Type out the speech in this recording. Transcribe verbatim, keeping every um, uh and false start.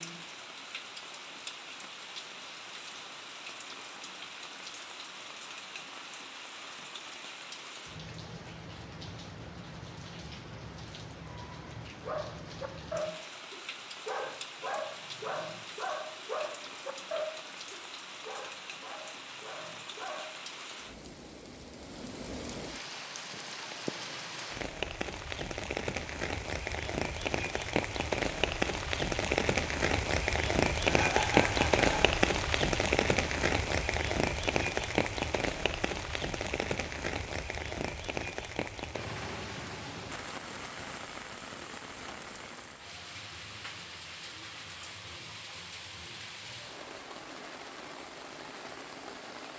(no speech)